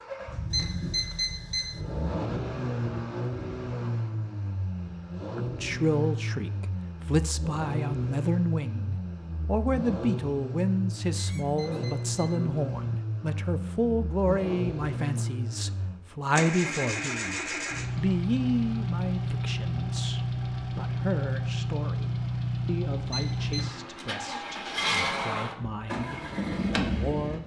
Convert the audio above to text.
Shrill shriek flits by on leathern wing, or where the beetle winds his small but sullen horn, let her full glory, my fancies, fly before thee. Be ye my fictions, but her story of thy chaste breast, quiet mind, or